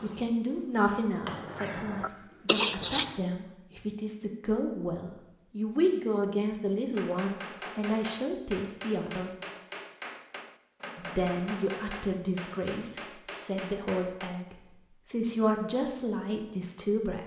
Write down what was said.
We can do nothing else, said Juan. Don't attack them. If it is to go well, you will go against the little one, and I shall take the other. Then you utter disgrace, said the old hag, since you are just like these two brats.